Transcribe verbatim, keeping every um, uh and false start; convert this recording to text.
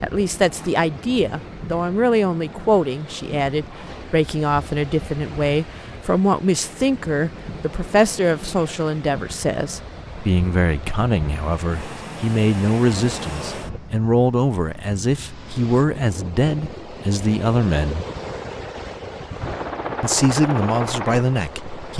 At least that's the idea, though I'm really only quoting," she added, breaking off in a different way, "from what Miss Thinker, the professor of social endeavor, says." Being very cunning, however, he made no resistance, and rolled over as if he were as dead as the other men. Seizing the monster by the neck,